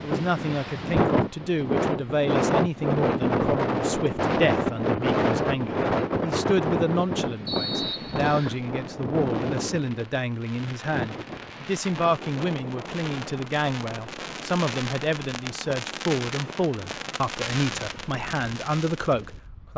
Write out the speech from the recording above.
There was nothing I could think of to do which would avail us anything more than a probable swift death under Meeko's anger. He stood with a nonchalant grace, lounging against the wall with a cylinder dangling in his hand. Disembarking women were clinging to the gangway. Some of them had evidently surged forward and fallen. After Anita, my hand under the cloak,